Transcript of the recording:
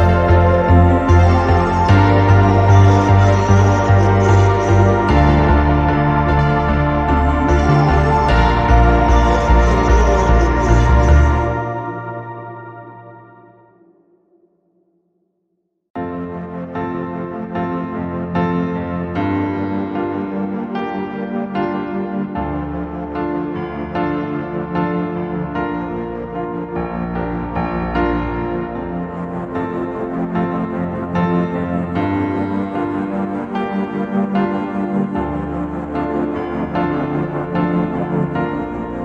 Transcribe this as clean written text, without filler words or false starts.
(no speech)